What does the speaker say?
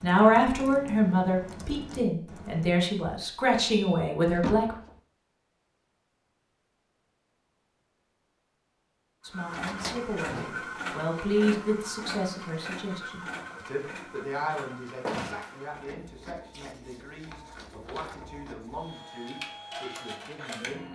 An hour afterward, her mother peeped in, and there she was, scratching away with her black smile and slip away, well pleased with the success of her suggestion. That the island is exactly at the intersection of degrees of latitude and longitude which was given in